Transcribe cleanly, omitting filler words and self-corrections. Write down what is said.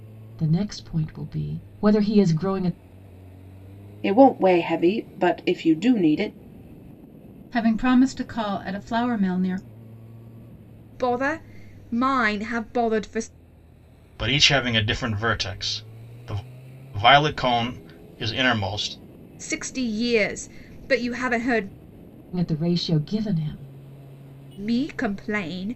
The next point will be whether he is growing a... It won't weigh heavy, but if you do need it... Having promised to call at a flour mill near... Bother? Mine have bothered for... But each having a different vertex. The violet cone is innermost. 60 years, but you haven't heard... At the ratio given him. Me complain?